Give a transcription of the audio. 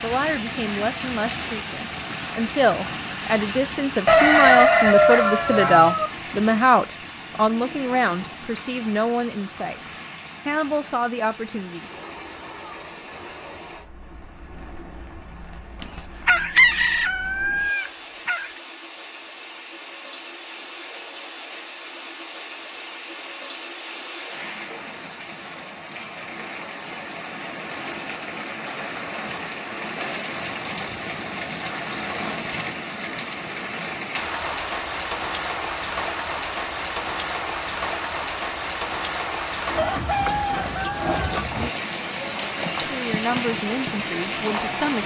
The latter became less and less frequent, until, at a distance of 2 miles from the foot of the citadel, the Mahout, on looking round, perceived no one in sight. Hannibal saw the opportunity. Numbers and infantry would to some